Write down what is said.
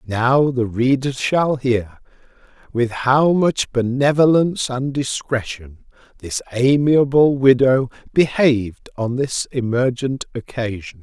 Now the reader shall hear with how much benevolence and discretion this amiable widow behaved on this emergent occasion.